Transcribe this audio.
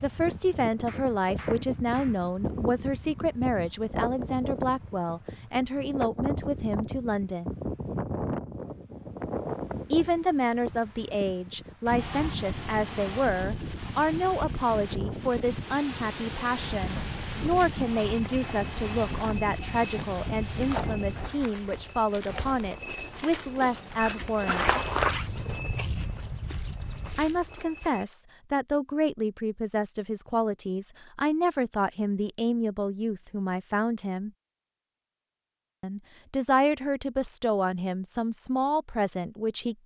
The first event of her life, which is now known, was her secret marriage with Alexander Blackwell and her elopement with him to London. Even the manners of the age, licentious as they were, are no apology for this unhappy passion, nor can they induce us to look on that tragical and infamous scene which followed upon it with less abhorrence. I must confess that though greatly prepossessed of his qualities, I never thought him the amiable youth whom I found him. Desired her to bestow on him some small present which he